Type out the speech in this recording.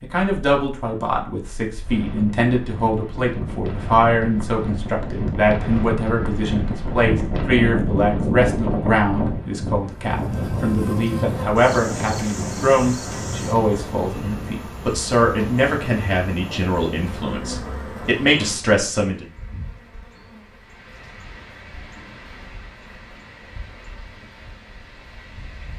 A kind of double tripod with 6 feet intended to hold a plate before the fire and so constructed that in whatever position it is placed, 3 of the legs resting on the ground is called a cat, from the belief that however a cat may be thrown, she always falls on her feet. But sir, it never can have any general influence. It may distress some